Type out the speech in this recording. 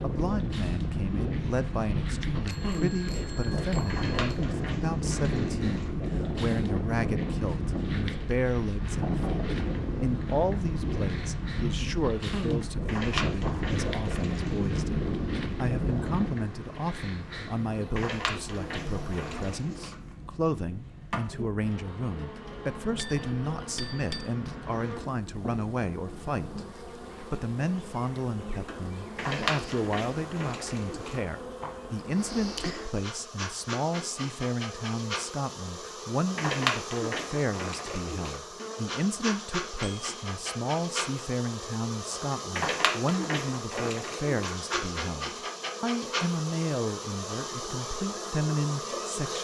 A blind man came in, led by an extremely pretty but effeminate youth about 17, wearing a ragged kilt with bare legs and feet. In all these plays, he is sure that girls took the initiative as often as boys did. I have been complimented often on my ability to select appropriate presents, clothing, and to arrange a room. At first they do not submit and are inclined to run away or fight. But the men fondle and pet them, and after a while they do not seem to care. The incident took place in a small seafaring town in Scotland one evening before a fair was to be held. I am a male invert with complete feminine sexuality.